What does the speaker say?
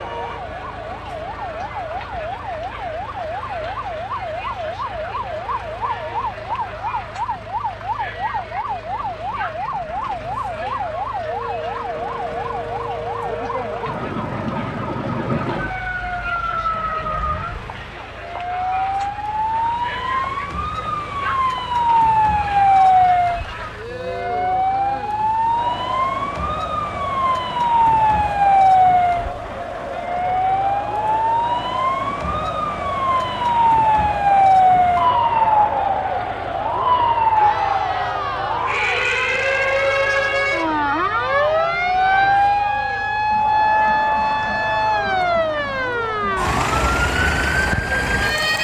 (no speech)